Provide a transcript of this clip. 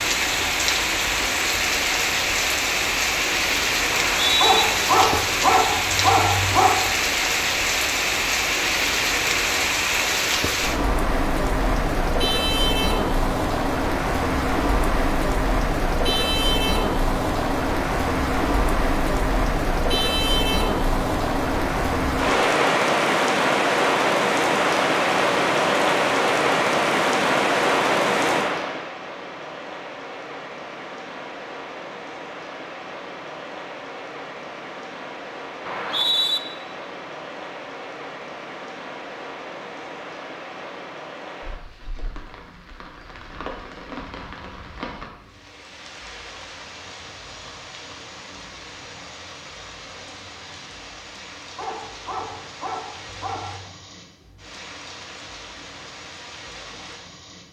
(no speech)